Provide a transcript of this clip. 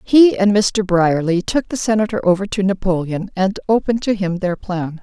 He and Mr. Brierly took the senator over to Napoleon and opened to him their plan.